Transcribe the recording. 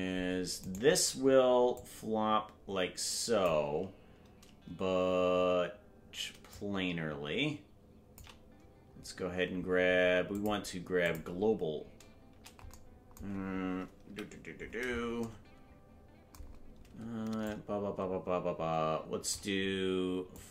is this will flop like so, but plainly. Let's go ahead and grab, we want to grab global. Let's do